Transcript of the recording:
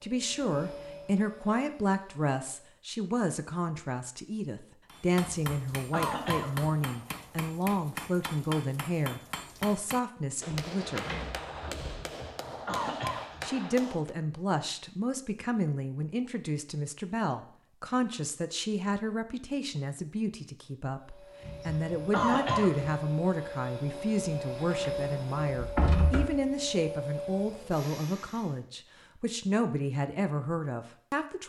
To be sure, in her quiet black dress, she was a contrast to Edith, dancing in her white crepe mourning and long floating golden hair, all softness and glitter. She dimpled and blushed most becomingly when introduced to Mr. Bell, conscious that she had her reputation as a beauty to keep up, and that it would not do to have a Mordecai refusing to worship and admire, even in the shape of an old fellow of a college, which nobody had ever heard of. Half the